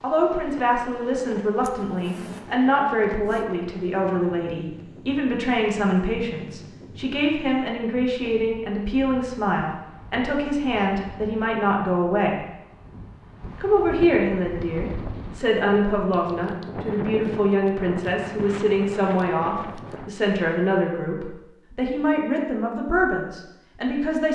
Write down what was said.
Although Prince Vasily listened reluctantly and not very politely to the elderly lady, even betraying some impatience, she gave him an ingratiating and appealing smile, and took his hand that he might not go away. "Come over here, Helene dear," said Anna Pavlovna to the beautiful young princess who was sitting some way off, the center of another group, "that he might rid them of the Bourbons, and because they